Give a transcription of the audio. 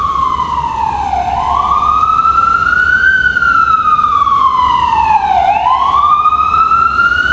(no speech)